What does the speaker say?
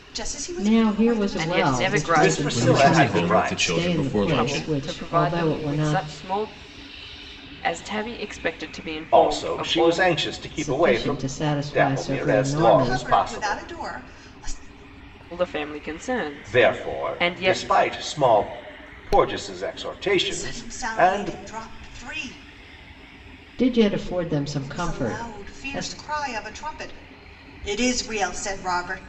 Now here was a well which was right to children before lunch, which, although it were not as Tabby expected to be informed. Also, she was anxious to keep away from to satisfy as long as possible. All the family concerns. Therefore, and yet, despite small Porges' exhortations, and did yet afford them some comfort. Loud, fierce cry of a trumpet. It is real, said Robert.